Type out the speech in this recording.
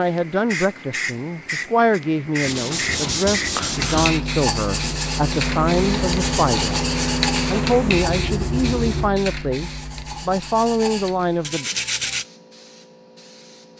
I had done breakfasting, the squire gave me a note addressed to John Silver at the sign of the Spider, and told me I should easily find the place by following the line of the